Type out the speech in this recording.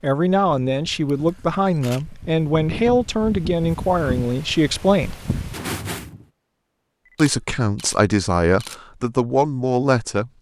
Every now and then she would look behind them, and when Hale turned again inquiringly, she explained. These accounts I desire that the one more letter